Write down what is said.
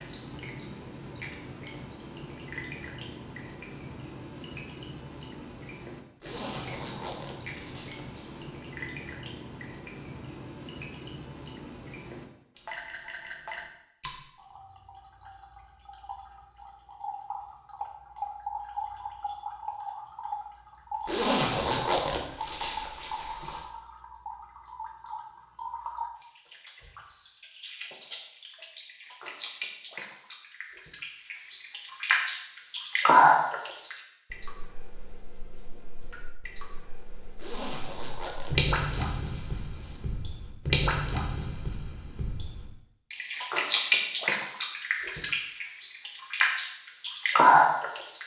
(no speech)